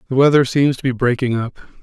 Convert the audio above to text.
The weather seems to be breaking up.